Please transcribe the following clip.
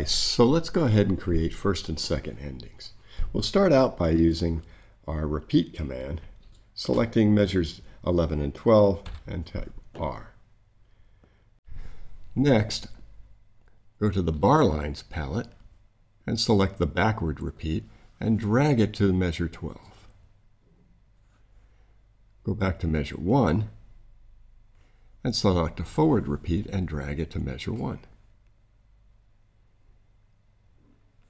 So let's go ahead and create first and second endings. We'll start out by using our repeat command, selecting measures 11 and 12 and type R. Next, go to the bar lines palette and select the backward repeat and drag it to measure 12. Go back to measure 1 and select a forward repeat and drag it to measure 1.